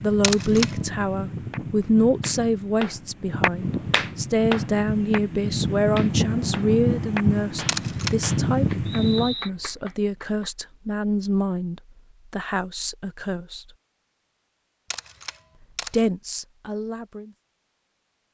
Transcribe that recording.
The low bleak tower, with nought save wastes behind, Stares down the abyss whereon chance reared and nursed This type and likeness of the accursed man's mind, The house accursed. Dense, a labyrinth.